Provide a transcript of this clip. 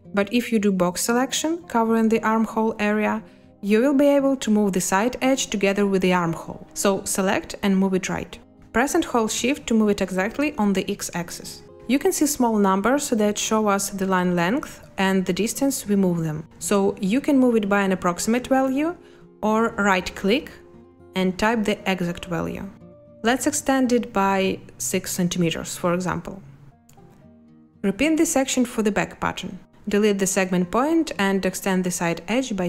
But if you do box selection, covering the armhole area, you will be able to move the side edge together with the armhole. So select and move it right. Press and hold Shift to move it exactly on the X-axis. You can see small numbers that show us the line length and the distance we move them. So you can move it by an approximate value or right-click and type the exact value. Let's extend it by 6 cm, for example. Repeat this action for the back pattern. Delete the segment point and extend the side edge by